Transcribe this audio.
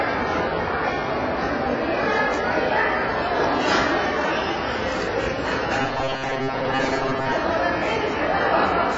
(no speech)